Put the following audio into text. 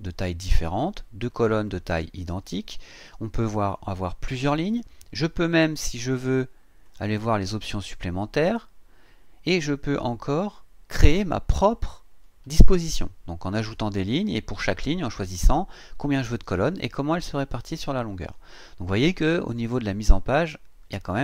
de taille différente, 2 colonnes de taille identique. On peut avoir plusieurs lignes. Je peux même, si je veux, aller voir les options supplémentaires. Et je peux encore créer ma propre disposition. Donc en ajoutant des lignes et pour chaque ligne en choisissant combien je veux de colonnes et comment elles se répartissent sur la longueur. Donc vous voyez qu'au niveau de la mise en page, il y a quand même